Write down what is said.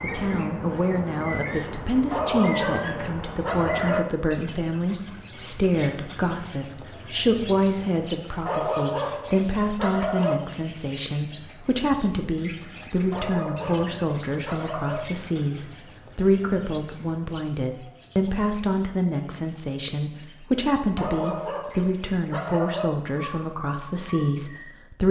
The town, aware now of the stupendous change that had come to the fortunes of the Burton family, stared, gossiped, shook wise heads of prophecy, then passed on to the next sensation, which happened to be the return of 4 soldiers from across the seas, 3 crippled, 1 blinded, then passed on to the next sensation, which happened to be the return of 4 soldiers from across the seas,